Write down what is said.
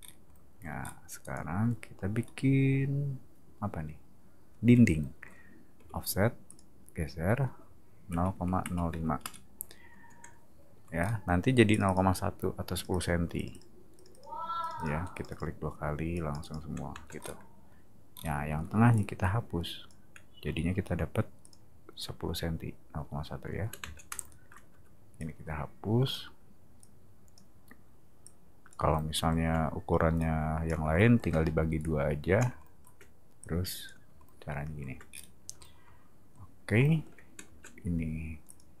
Nah, sekarang kita bikin apa nih? Dinding. Offset geser 0,05. Ya, nanti jadi 0,1 atau 10 cm. Ya, kita klik 2 kali langsung semua gitu. Ya, yang tengahnya kita hapus. Jadinya kita dapat 10 cm, 0,1 ya. Ini kita hapus. Kalau misalnya ukurannya yang lain tinggal dibagi 2 aja. Terus caranya gini. Oke. Ini